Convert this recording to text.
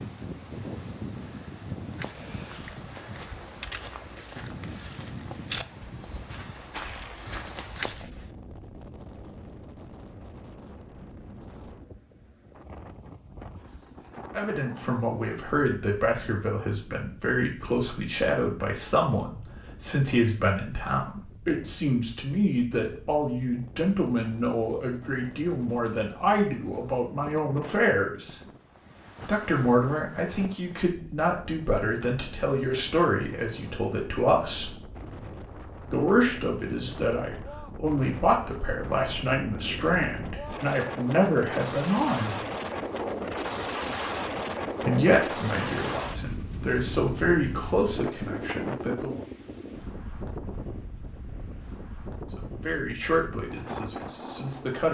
Evident from what we have heard that Baskerville has been very closely shadowed by someone since he has been in town. It seems to me that all you gentlemen know a great deal more than I do about my own affairs. Dr. Mortimer, I think you could not do better than to tell your story as you told it to us. The worst of it is that I only bought the pair last night in the Strand, and I have never had them on. And yet, my dear Watson, there is so very close a connection that the very short-bladed scissors, since the cut